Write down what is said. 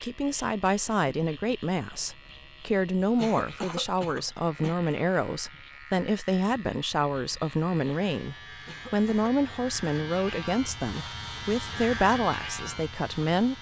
keeping side by side in a great mass, cared no more for the showers of Norman arrows than if they had been showers of Norman rain. When the Norman horsemen rode against them, with their battle axes they cut men